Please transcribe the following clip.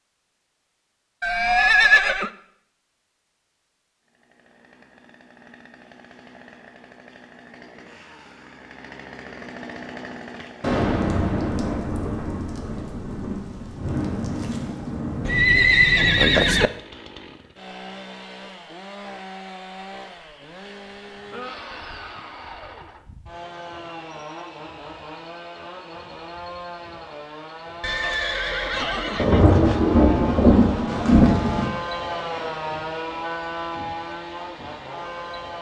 (no speech)